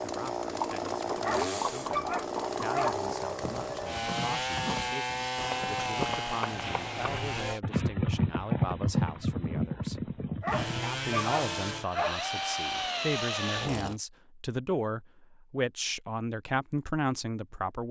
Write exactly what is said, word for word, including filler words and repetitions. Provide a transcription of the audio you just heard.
Proper pennies returned to the Sultan, valued himself much on the precautions he had taken, which he looked upon as an infallible way of distinguishing Ali Baba's house from the others. The captain and all of them thought it must succeed, sabres in their hands, to the door, which, on their captain pronouncing the proper